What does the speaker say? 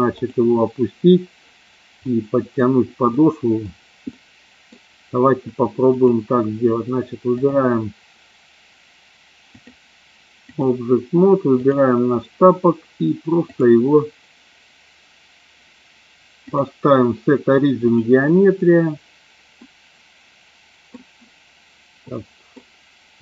Значит, его опустить и подтянуть подошву. Давайте попробуем так сделать. Значит, выбираем Object Mode, выбираем наш тапок и просто его поставим Set Origin Geometria.